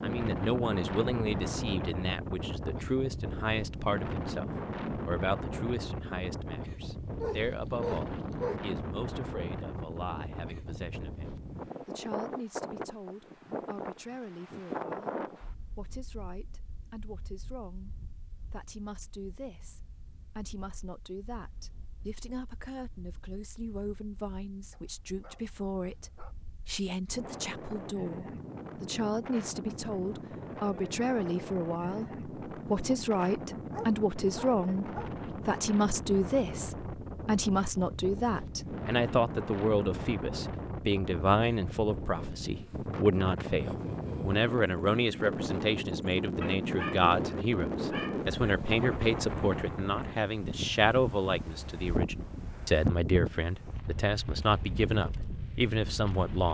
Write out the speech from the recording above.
I mean that no one is willingly deceived in that which is the truest and highest part of himself, or about the truest and highest matters. There, above all, he is most afraid of a lie having possession of him. The child needs to be told, arbitrarily for a while, what is right and what is wrong, that he must do this, and he must not do that. Lifting up a curtain of closely woven vines which drooped before it, she entered the chapel door. The child needs to be told, arbitrarily for a while, what is right and what is wrong, that he must do this, and he must not do that. And I thought that the world of Phoebus, being divine and full of prophecy, would not fail. Whenever an erroneous representation is made of the nature of gods and heroes, as when her painter paints a portrait not having the shadow of a likeness to the original. Said, my dear friend, the task must not be given up, even if somewhat long.